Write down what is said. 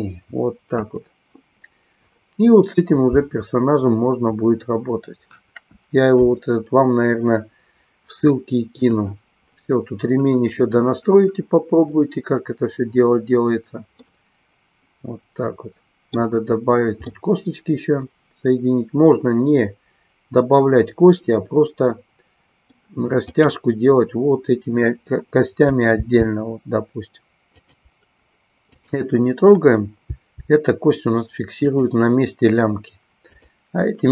Вот так вот. И вот с этим уже персонажем можно будет работать. Я его вот этот вам, наверное, в ссылке кину. Все, тут ремень еще донастроите, попробуйте, как это все дело делается. Вот так вот. Надо добавить тут косточки еще, соединить. Можно не добавлять кости, а просто растяжку делать вот этими костями отдельно. Вот, допустим. Эту не трогаем. Эта кость у нас фиксирует на месте лямки. А эти